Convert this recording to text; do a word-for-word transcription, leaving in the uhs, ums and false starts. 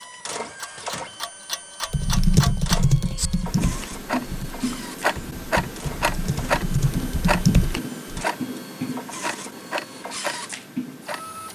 (no speech)